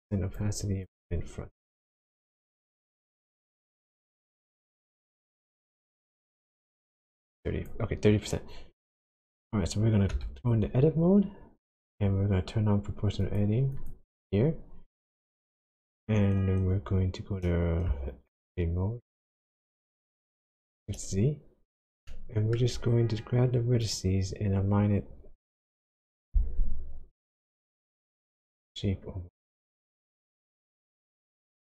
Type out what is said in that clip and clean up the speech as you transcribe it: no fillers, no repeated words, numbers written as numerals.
and opacity in front. Okay, 30%. Alright, so we're going to go into edit mode and we're going to turn on proportional editing here. And then we're going to go to edit mode. Let's see. And we're just going to grab the vertices and align it shape over.